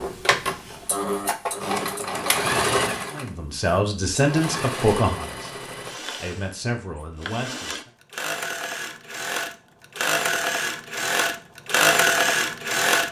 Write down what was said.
Themselves descendants of Pocahontas. I have met several in the West.